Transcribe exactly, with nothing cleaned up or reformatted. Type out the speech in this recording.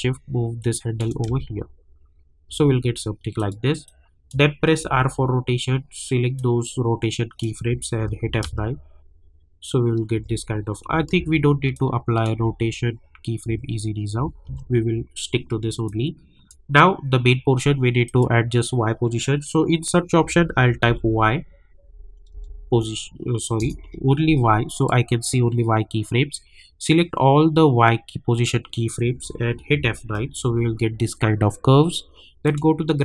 shift move this handle over here. So we'll get something like this. Then press R for rotation, select those rotation keyframes and hit F nine. So we will get this kind of, I think we don't need to apply rotation keyframe ease in ease out. We will stick to this only. Now the main portion, we need to adjust Y position. So in search option, I'll type Y position, uh, sorry, only Y. So I can see only Y keyframes. Select all the Y key position keyframes and hit F nine. So we will get this kind of curves. Then go to the